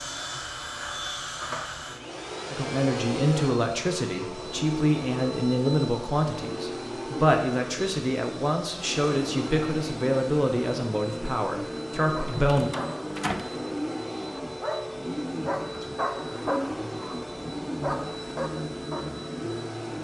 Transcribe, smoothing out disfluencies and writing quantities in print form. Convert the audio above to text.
Energy into electricity cheaply and in illimitable quantities, but electricity at once showed its ubiquitous availability as a mode of power.